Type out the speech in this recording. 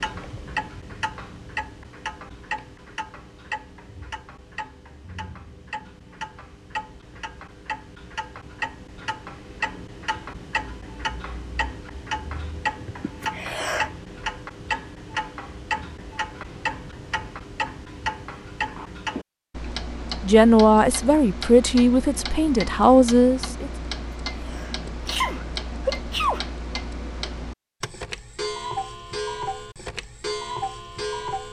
Genoa is very pretty with its painted houses.